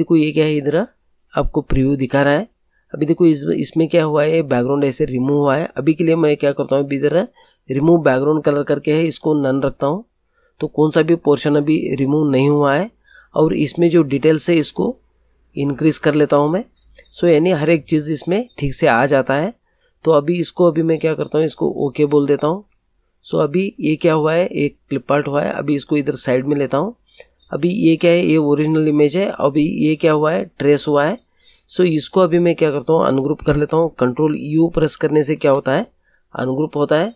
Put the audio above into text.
देखो ये क्या है, इधर आपको प्रीव्यू दिखा रहा है। अभी देखो इसमें क्या हुआ है, बैकग्राउंड ऐसे रिमूव हुआ है। अभी के लिए मैं क्या करता हूँ, इधर रिमूव बैकग्राउंड कलर करके है, इसको नन रखता हूँ। तो कौन सा भी पोर्शन अभी रिमूव नहीं हुआ है। और इसमें जो डिटेल्स है इसको इंक्रीज कर लेता हूँ मैं। सो यानी हर एक चीज़ इसमें ठीक से आ जाता है। तो अभी मैं क्या करता हूँ, इसको ओके बोल देता हूँ। सो अभी ये क्या हुआ है, एक क्लिप पार्ट हुआ है। अभी इसको इधर साइड में लेता हूँ। अभी ये क्या है, ये ओरिजिनल इमेज है। अभी ये क्या हुआ है, ट्रेस हुआ है। सो इसको अभी मैं क्या करता हूँ, अनग्रुप कर लेता हूँ। कंट्रोल U प्रेस करने से क्या होता है, अनग्रुप होता है।